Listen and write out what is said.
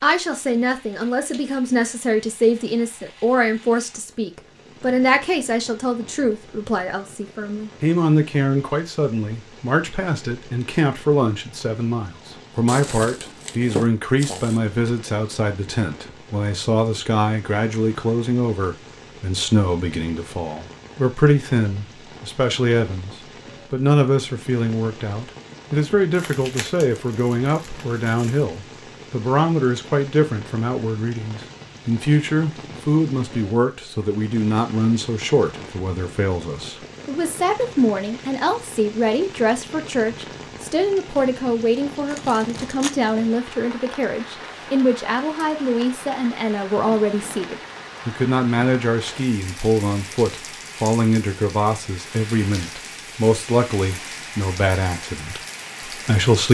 I shall say nothing unless it becomes necessary to save the innocent, or I am forced to speak. But in that case I shall tell the truth, replied Elsie firmly. Came on the cairn quite suddenly, marched past it, and camped for lunch at 7 miles. For my part, these were increased by my visits outside the tent, when I saw the sky gradually closing over and snow beginning to fall. We're pretty thin, especially Evans, but none of us are feeling worked out. It is very difficult to say if we're going up or downhill. The barometer is quite different from outward readings. In future, food must be worked so that we do not run so short if the weather fails us. It was Sabbath morning, and Elsie, ready, dressed for church, stood in the portico waiting for her father to come down and lift her into the carriage, in which Adelheid, Louisa, and Enna were already seated. We could not manage our ski and pulled on foot, falling into crevasses every minute. Most luckily, no bad accident. I shall sleep